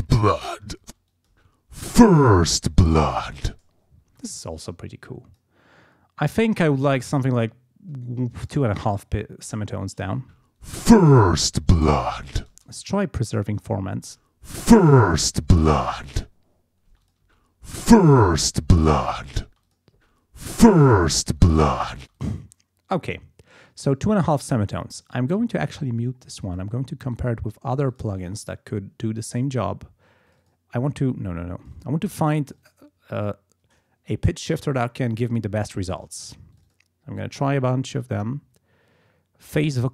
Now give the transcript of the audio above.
blood. First blood. This is also pretty cool. I think I would like something like 2.5 semitones down. First blood. Let's try preserving formants. First blood. First blood. First blood. Okay, so 2.5 semitones. I'm going to actually mute this one. I'm going to compare it with other plugins that could do the same job. I want to, no. I want to find a pitch shifter that can give me the best results. I'm going to try a bunch of them. Phase